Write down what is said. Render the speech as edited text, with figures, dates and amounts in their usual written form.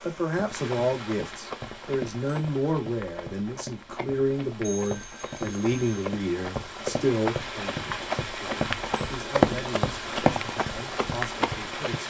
But perhaps of all gifts there is none more rare than this of clearing the board and leaving the reader still his unreadiness to justify, possibly to put its